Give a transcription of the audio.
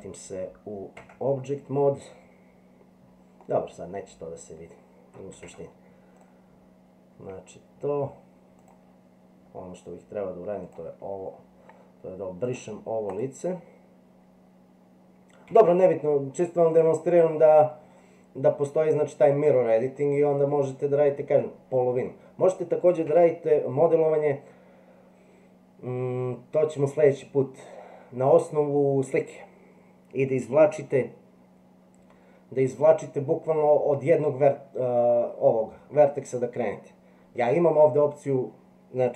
Vratim se u Object mod. Dobro, sad neće to da se vidi u suštini. Znači to, ono što bih trebao da uradim, to je ovo, to je da obrišem ovo lice. Dobro, nebitno, čisto vam demonstriram da postoji znači taj mirror editing i onda možete da radite, kažem, polovinu. Možete također da radite modelovanje, to ćemo sljedeći put, na osnovu slike i da izvlačite bukvalno od jednog ovog verteksa da krenete. Ja imam ovdje opciju, znači